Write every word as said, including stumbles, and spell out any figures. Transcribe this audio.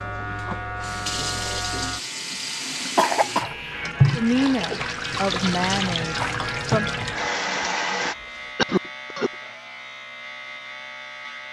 The meaning of mayonnaise from